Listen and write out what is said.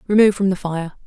Remove from the fire.